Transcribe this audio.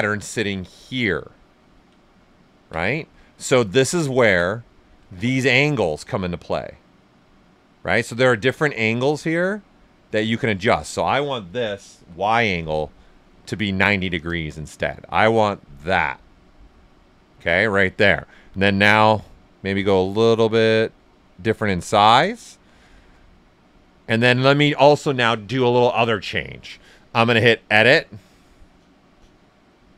pattern sitting here, right? So this is where these angles come into play, right? So there are different angles here that you can adjust. So I want this Y angle to be 90 degrees instead. I want that, okay, right there. And then now maybe go a little bit different in size. And then let me also now do a little other change. I'm going to hit edit.